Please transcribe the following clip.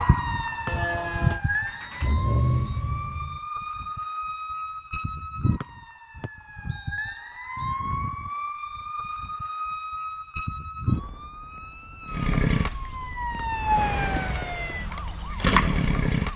(no speech)